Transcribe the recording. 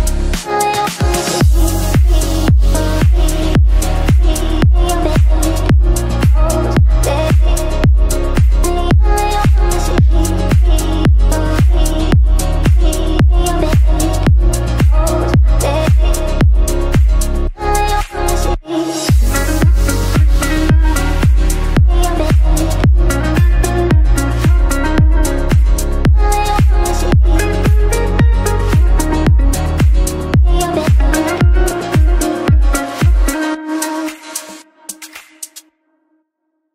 (no speech)